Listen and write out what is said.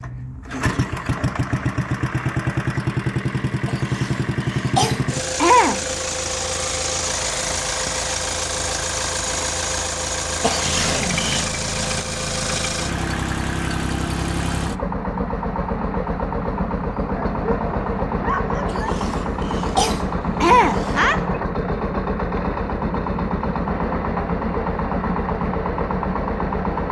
(no speech)